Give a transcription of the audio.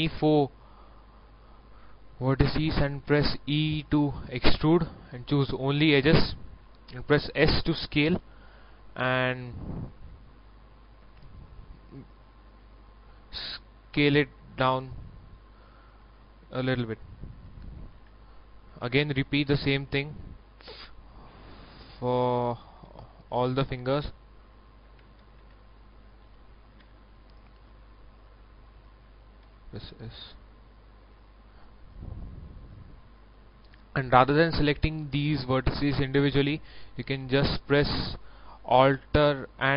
E4 vertices and press E to extrude and choose only edges, and press S to scale, and scale it down a little bit. Again repeat the same thing for all the fingers. This is, and rather than selecting these vertices individually, you can just press Alt and